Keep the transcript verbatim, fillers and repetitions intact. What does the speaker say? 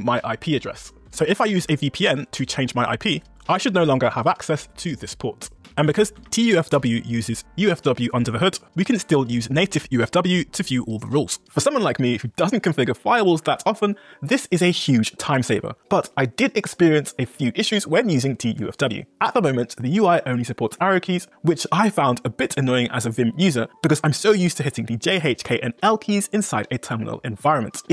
my I P address. So if I use a V P N to change my I P, I should no longer have access to this port. And because T U F W uses U F W under the hood, we can still use native U F W to view all the rules. For someone like me who doesn't configure firewalls that often, this is a huge time saver. But I did experience a few issues when using T U F W. At the moment, the U I only supports arrow keys, which I found a bit annoying as a Vim user because I'm so used to hitting the J, H, K, and L keys inside a terminal environment.